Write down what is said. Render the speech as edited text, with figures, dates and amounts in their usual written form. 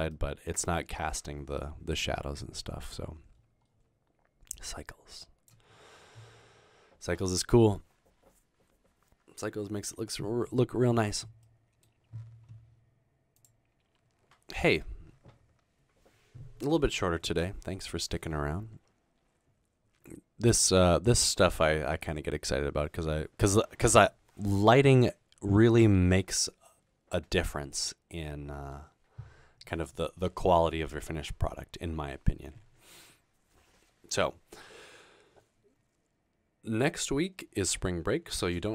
but it's not casting the shadows and stuff. So Cycles is cool. Cycles makes it look real nice. Hey, a little bit shorter today. Thanks for sticking around. This stuff I kind of get excited about because lighting really makes a difference in kind of the quality of your finished product, in my opinion. So next week is spring break, so you don't